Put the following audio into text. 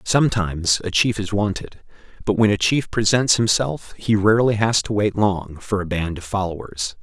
Sometimes a chief is wanted, but when a chief presents himself, he rarely has to wait long for a band of followers.